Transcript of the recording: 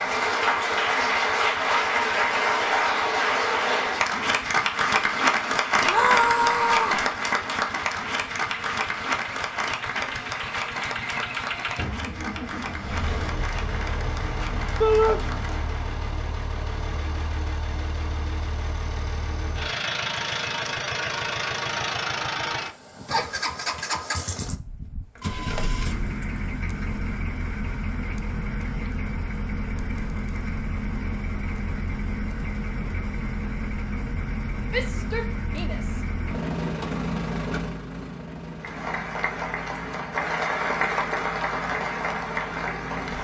Mr. Penis.